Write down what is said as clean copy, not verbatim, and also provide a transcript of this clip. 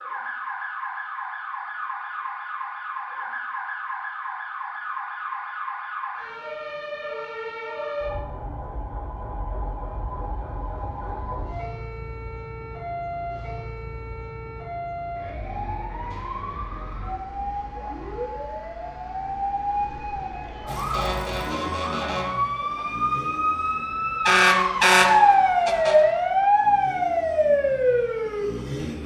(no speech)